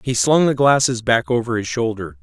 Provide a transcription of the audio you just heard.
He slung the glasses back over his shoulder,